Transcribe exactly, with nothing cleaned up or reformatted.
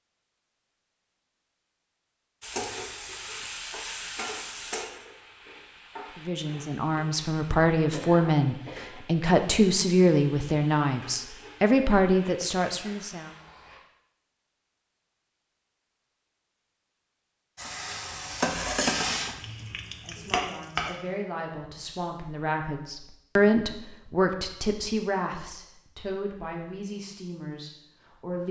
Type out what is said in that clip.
Divisions and arms from a party of four men, and cut two severely with their knives. Every party that starts from the south and small arms are very liable to swamp in the rapids. Current worked tipsy rafts towed by wheezy steamers, or